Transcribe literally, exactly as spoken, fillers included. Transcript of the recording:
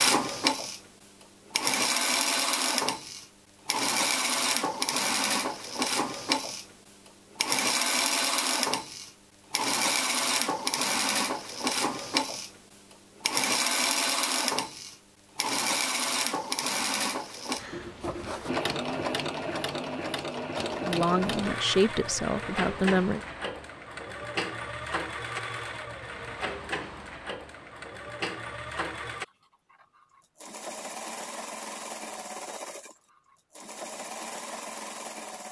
Longing that shaped itself without the memory.